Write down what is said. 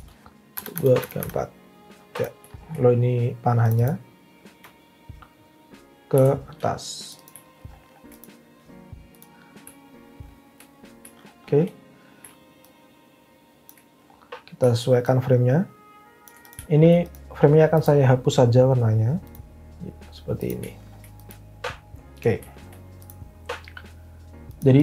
2, 3, 4 ya. Kalau ini panahnya ke atas. Oke. Kita sesuaikan framenya. Ini framenya akan saya hapus saja warnanya seperti ini. Oke. Jadi